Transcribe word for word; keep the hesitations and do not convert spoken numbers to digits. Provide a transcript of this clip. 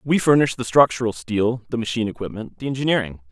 We furnish the structural steel, the machine equipment, the engineering.